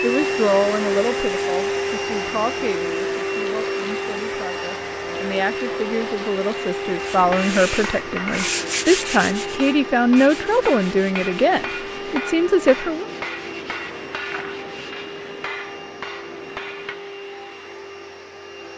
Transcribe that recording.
It was droll and a little pitiful to see tall Katie with her feeble, unsteady progress, and the active figures of the little sisters following her protectingly. This time, Katie found no trouble in doing it again. It seems as if her